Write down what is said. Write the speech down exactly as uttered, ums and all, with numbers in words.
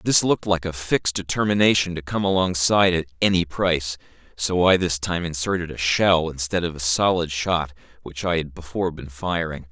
This looked like a fixed determination to come alongside at any price, so I this time inserted a shell instead of a solid shot, which I had before been firing.